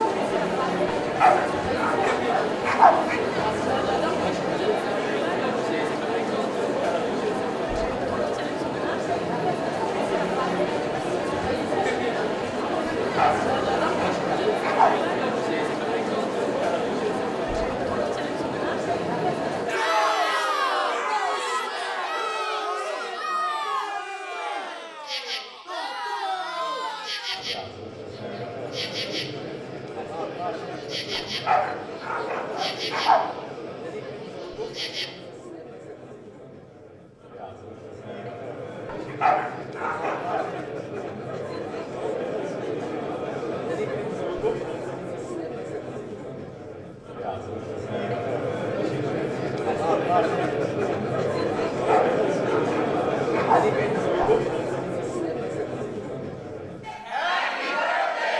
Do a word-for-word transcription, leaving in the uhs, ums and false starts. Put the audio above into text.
(no speech)